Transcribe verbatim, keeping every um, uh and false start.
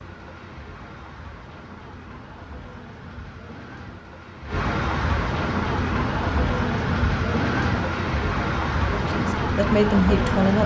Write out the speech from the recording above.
That made them hate one another.